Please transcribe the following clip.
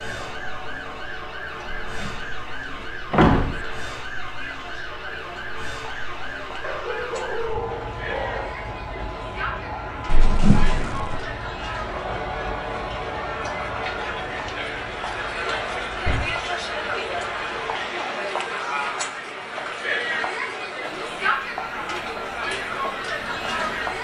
(no speech)